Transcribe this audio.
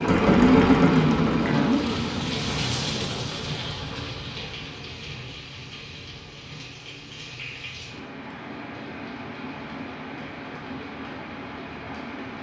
(no speech)